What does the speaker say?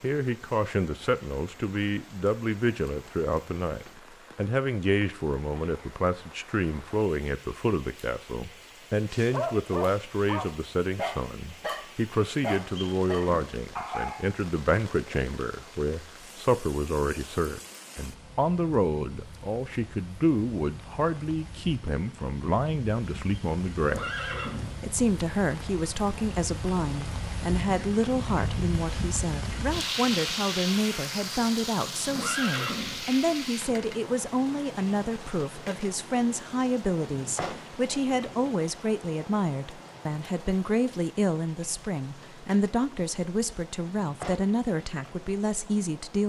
Here he cautioned the sentinels to be doubly vigilant throughout the night, and having gazed for a moment at the placid stream flowing at the foot of the castle, and tinged with the last rays of the setting sun, he proceeded to the royal lodgings, and entered the banquet chamber, where supper was already served. And on the road, all she could do would hardly keep him from lying down to sleep on the grass. It seemed to her he was talking as a blind, and had little heart in what he said. Ralph wondered how their neighbor had found it out so soon, and then he said it was only another proof of his friend's high abilities, which he had always greatly admired. Man had been gravely ill in the spring, and the doctors had whispered to Ralph that another attack would be less easy to deal